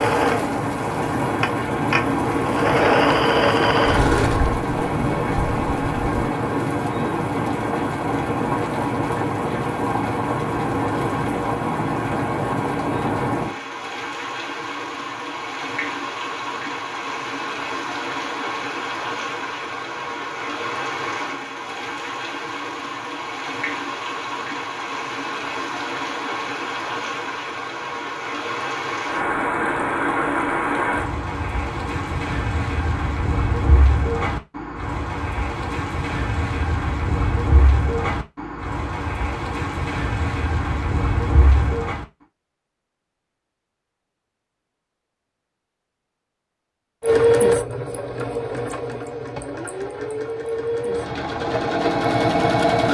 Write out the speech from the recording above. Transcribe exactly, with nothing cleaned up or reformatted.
(no speech)